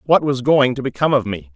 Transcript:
What was going to become of me?